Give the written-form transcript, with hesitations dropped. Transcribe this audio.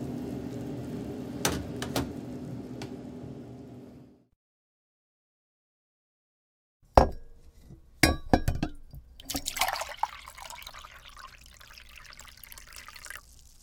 (no speech)